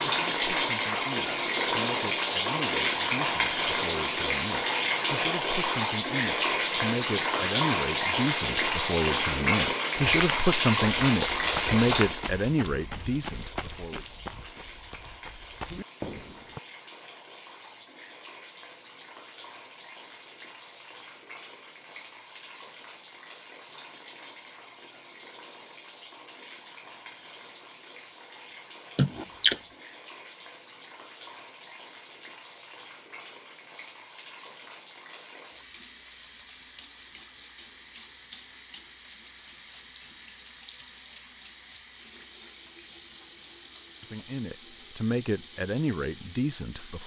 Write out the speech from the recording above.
He should have put something in it to make it at any rate decent before we... in it to make it at any rate decent before